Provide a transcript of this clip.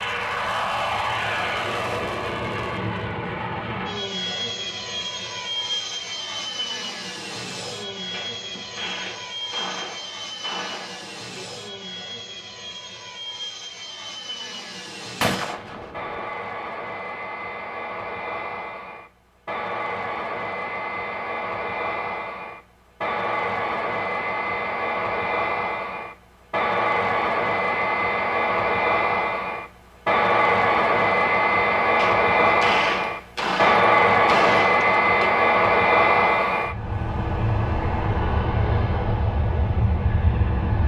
(no speech)